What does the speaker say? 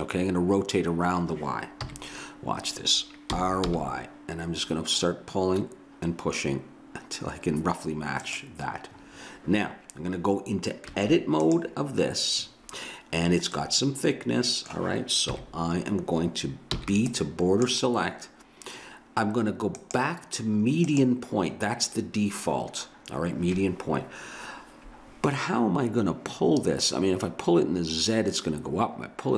Okay, I'm going to rotate around the Y. Watch this. RY. And I'm just going to start pulling and pushing until I can roughly match that. Now, I'm going to go into edit mode of this, and it's got some thickness. All right, so I am going to B to border select. I'm going to go back to median point. That's the default. All right, median point. But how am I going to pull this? I mean, if I pull it in the Z, it's going to go up. If I pull it